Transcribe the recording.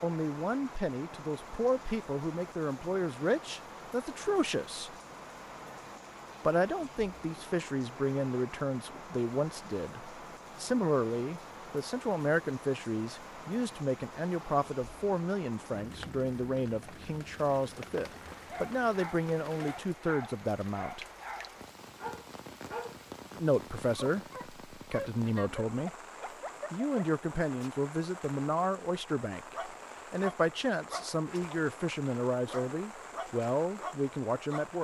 only 1 penny to those poor people who make their employers rich? That's atrocious. But I don't think these fisheries bring in the returns they once did. Similarly, the Central American fisheries used to make an annual profit of 4 million francs during the reign of King Charles V, but now they bring in only 2/3 of that amount. Note, Professor, Captain Nemo told me, you and your companions will visit the Manar Oyster Bank, and if by chance some eager fisherman arrives early, well, we can watch him at work.